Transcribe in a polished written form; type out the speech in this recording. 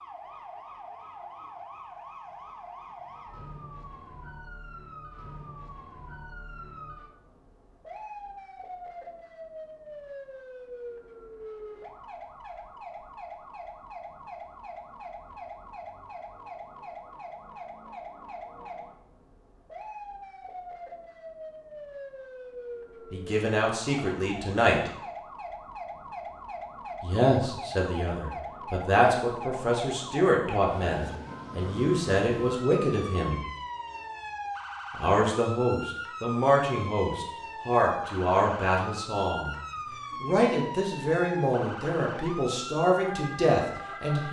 Be given out secretly tonight. Yes, said the other, but that's what Professor Stewart taught men, and you said it was wicked of him. Ours the host, the marching host, hark to our battle song. Right at this very moment there are people starving to death, and